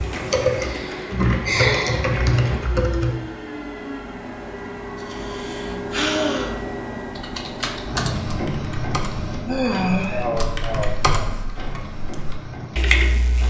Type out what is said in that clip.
(no speech)